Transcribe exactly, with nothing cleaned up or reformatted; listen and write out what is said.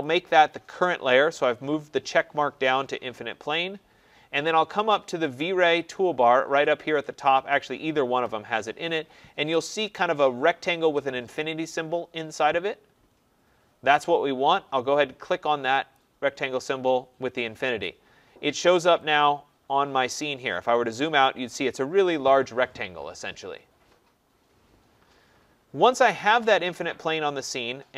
I'll make that the current layer, so I've moved the check mark down to infinite plane. And then I'll come up to the V-Ray toolbar right up here at the top. Actually, either one of them has it in it. And you'll see kind of a rectangle with an infinity symbol inside of it. That's what we want. I'll go ahead and click on that rectangle symbol with the infinity. It shows up now on my scene here. If I were to zoom out, you'd see it's a really large rectangle, essentially. Once I have that infinite plane on the scene,